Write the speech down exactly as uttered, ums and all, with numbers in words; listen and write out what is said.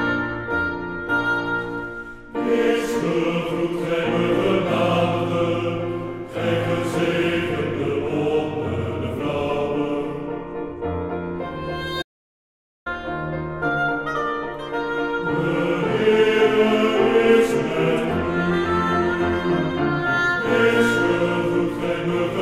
(no speech)